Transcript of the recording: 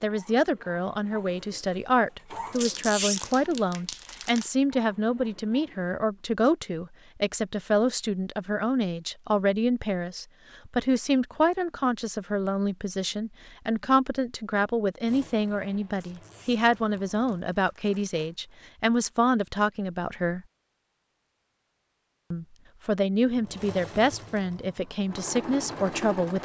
There was the other girl on her way to study art, who was traveling quite alone, and seemed to have nobody to meet her or to go to, except a fellow student of her own age, already in Paris, but who seemed quite unconscious of her lonely position, and competent to grapple with anything or anybody. He had one of his own, about Katy's age, and was fond of talking about her, for they knew him to be their best friend if it came to sickness or trouble with